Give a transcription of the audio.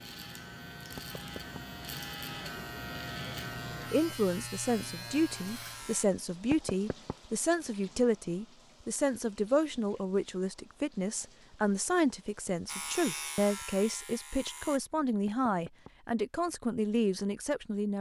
Influence the sense of duty, the sense of beauty, the sense of utility, the sense of devotional or ritualistic fitness, and the scientific sense of truth. Their case is pitched correspondingly high, and it consequently leaves an exceptionally narrow